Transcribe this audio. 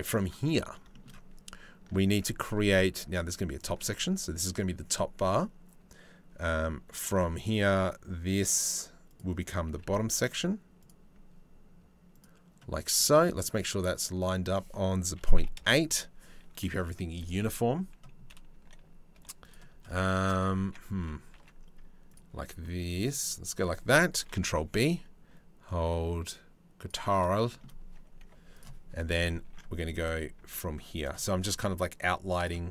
from here, we need to create, now there's going to be a top section, so this is going to be the top bar. From here, this will become the bottom section, like so. Let's make sure that's lined up on the 0.8. Keep everything uniform. Like this. Let's go like that. Control B. Hold Ctrl. And then we're going to go from here. So I'm just kind of like outlining